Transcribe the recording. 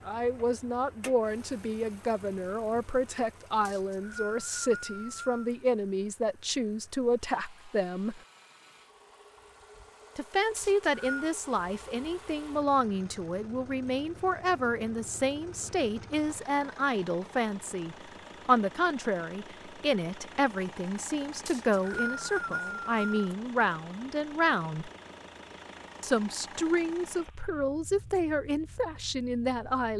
I was not born to be a governor or protect islands or cities from the enemies that choose to attack them. To fancy that in this life anything belonging to it will remain forever in the same state is an idle fancy. On the contrary, in it everything seems to go in a circle, I mean round and round. Some strings of pearls, if they are in fashion in that island.